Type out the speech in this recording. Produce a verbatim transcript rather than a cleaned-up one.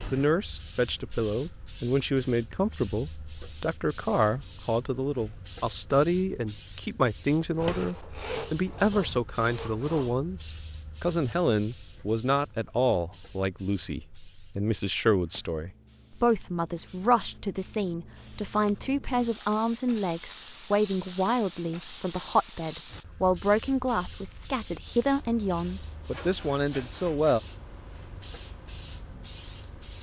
The nurse fetched a pillow, and when she was made comfortable, Doctor Carr called to the little, "I'll study and keep my things in order, and be ever so kind to the little ones." Cousin Helen was not at all like Lucy in Missus Sherwood's story. Both mothers rushed to the scene to find two pairs of arms and legs waving wildly from the hotbed, while broken glass was scattered hither and yon. But this one ended so well.